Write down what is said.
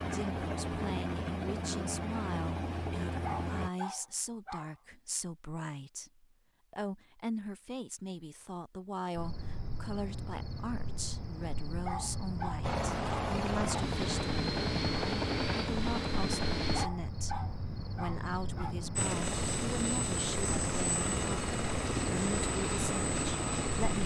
Dimples playing in reaching smile, beautiful eyes so dark, so bright. Oh, and her face may be thought the while colored by art, red rose on white, and the masterpiece to the not possible in it. When out with his bow, he will never shoot at them. Let me